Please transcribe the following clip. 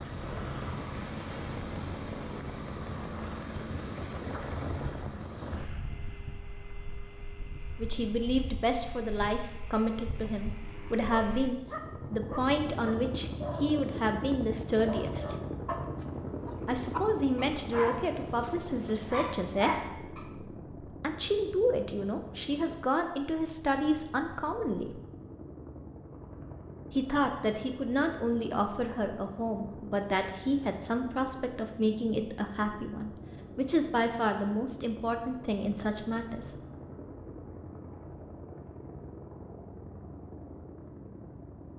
which he believed best for the life committed to him, would have been the point on which he would have been the sturdiest. I suppose he meant Dorothea to publish his researches, And she'll do it, She has gone into his studies uncommonly. He thought that he could not only offer her a home, but that he had some prospect of making it a happy one, which is by far the most important thing in such matters.